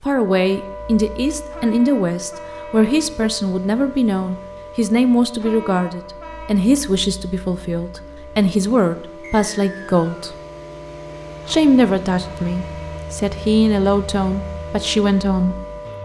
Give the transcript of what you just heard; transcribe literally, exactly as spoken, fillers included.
Far away, in the east and in the west, where his person would never be known, his name was to be regarded, and his wishes to be fulfilled, and his word passed like gold. "Shame never touched me," said he in a low tone, but she went on.